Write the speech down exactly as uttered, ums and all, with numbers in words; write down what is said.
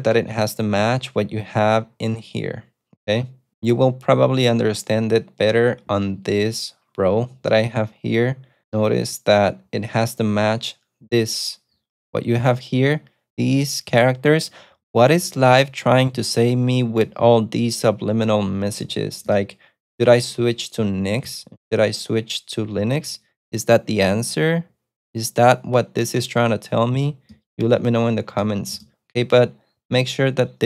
that it has to match what you have in here, okay? You will probably understand it better on this row that I have here. Notice that it has to match this, what you have here, these characters. What is Live trying to say me with all these subliminal messages? Like, should I switch to Nix? Should I switch to Linux? Is that the answer? Is that what this is trying to tell me? You let me know in the comments. Okay, but make sure that